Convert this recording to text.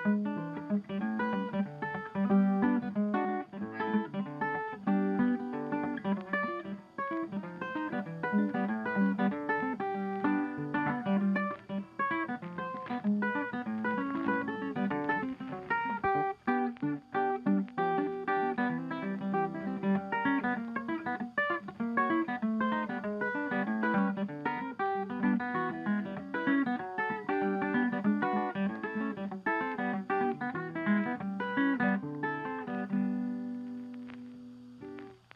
(no speech)